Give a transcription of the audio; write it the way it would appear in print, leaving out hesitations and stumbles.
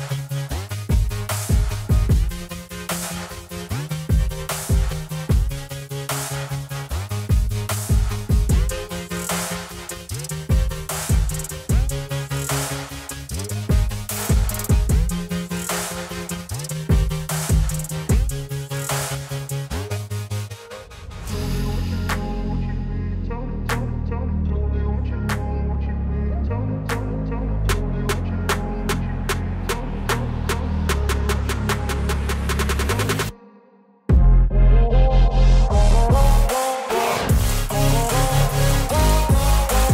(no speech)